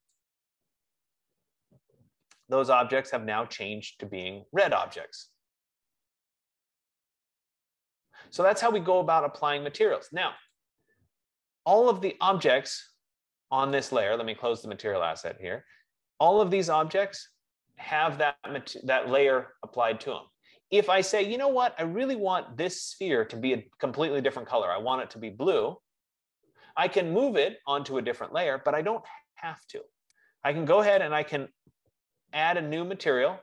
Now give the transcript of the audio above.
Those objects have now changed to being red objects. So that's how we go about applying materials. Now, all of the objects on this layer, let me close the material asset here. All of these objects have that layer applied to them. If I say, you know what, I really want this sphere to be a completely different color. I want it to be blue. I can move it onto a different layer, but I don't have to. I can go ahead and I can add a new material.